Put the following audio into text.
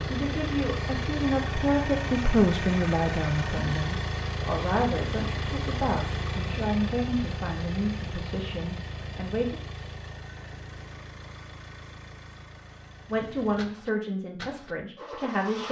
Do they give you a feeling of perfect repose when you lie down upon them? Or rather, don't you kick about and try in vain to find an easy position, and went to one of the surgeons in Testbridge to have his